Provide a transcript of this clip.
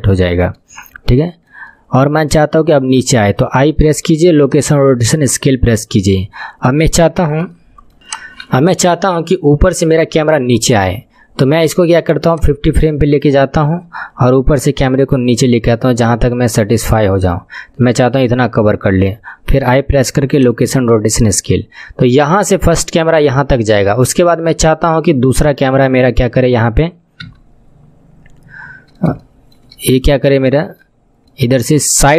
हो जाएगा, ठीक है। और मैं चाहता हूँ कि अब नीचे आए तो आई प्रेस कीजिए, लोकेशन रोटेशन स्केल प्रेस कीजिए। अब मैं चाहता हूँ कि ऊपर से मेरा कैमरा नीचे आए, तो मैं इसको क्या करता हूँ 50 फ्रेम पे लेके जाता हूँ और ऊपर से कैमरे को नीचे लेके आता हूँ जहाँ तक मैं सेटिस्फाई हो जाऊँ। तो मैं चाहता हूँ इतना कवर कर ले, फिर आई प्रेस करके लोकेशन रोटेशन स्केल, तो यहाँ से फर्स्ट कैमरा यहाँ तक जाएगा। उसके बाद मैं चाहता हूँ कि दूसरा कैमरा मेरा क्या करे, यहाँ पे ये क्या करे, मेरा इधर से साइड